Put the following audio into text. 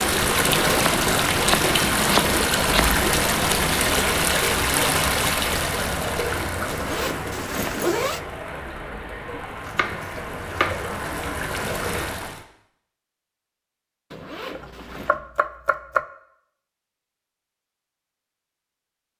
(no speech)